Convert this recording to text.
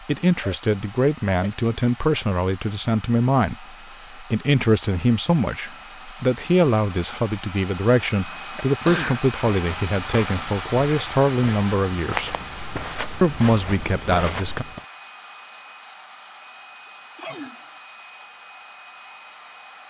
It interested the great man to attend personally to the San Tome mine. It interested him so much that he allowed this hobby to give a direction to the first complete holiday he had taken for quite a startling number of years. Europe must be kept out of this